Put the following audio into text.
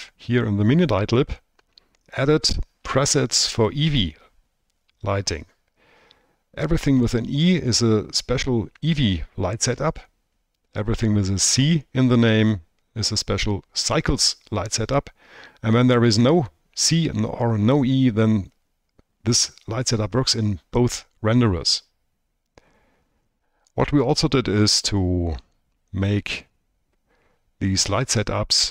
here in the mini-light-lib, added presets for Eevee lighting. Everything with an E is a special Eevee light setup. Everything with a C in the name is a special Cycles light setup. And when there is no C or no E, then this light setup works in both renderers. What we also did is to make these light setups